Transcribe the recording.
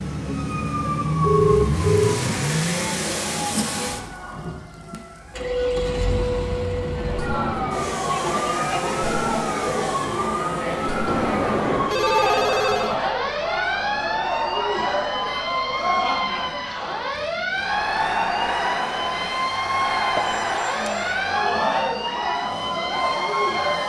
(no speech)